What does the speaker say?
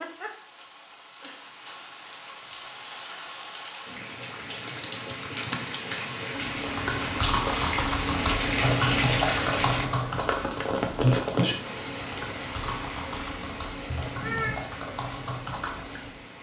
(no speech)